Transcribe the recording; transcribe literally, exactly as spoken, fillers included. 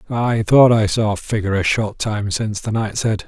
I thought I saw a figure a short time since, the knight said.